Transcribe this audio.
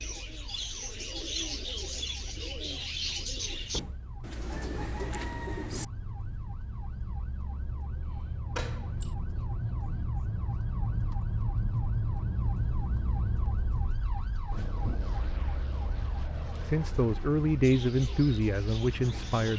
Since those early days of enthusiasm which inspired